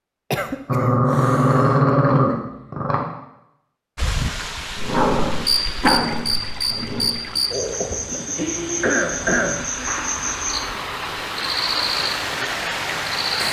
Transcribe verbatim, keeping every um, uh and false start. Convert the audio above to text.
(no speech)